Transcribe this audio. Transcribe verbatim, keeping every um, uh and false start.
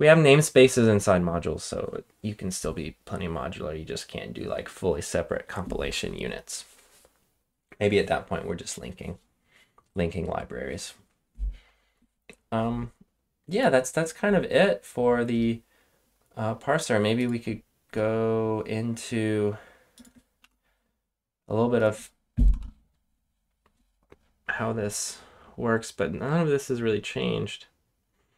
We have namespaces inside modules, so you can still be plenty modular. You just can't do like fully separate compilation units. Maybe at that point we're just linking, linking libraries. Um, yeah, that's that's kind of it for the uh, parser. Maybe we could go into a little bit of how this works, but none of this has really changed.